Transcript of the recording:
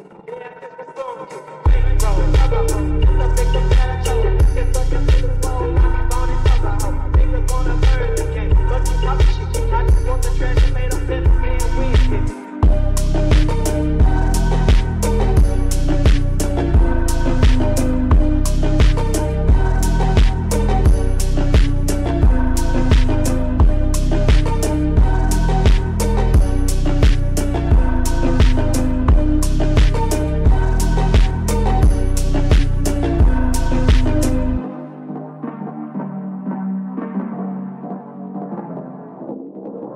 (no speech)